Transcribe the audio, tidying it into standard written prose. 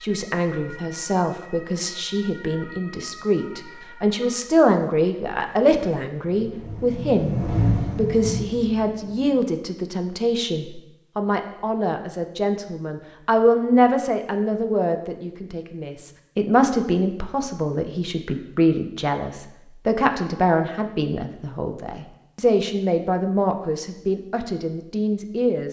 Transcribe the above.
She was angry with herself because she had been indiscreet, and she was still angry, a little angry, with him, because he had yielded to the temptation. On my honour as a gentleman, I will never say another word that you can take amiss. It must have been impossible that he should be really jealous, though Captain De Baron had been there for the whole day. The accusation made by the Marquis had been uttered in the Dean's ears.